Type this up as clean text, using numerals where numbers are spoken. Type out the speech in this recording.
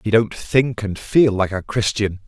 You don't think and feel like a Christian.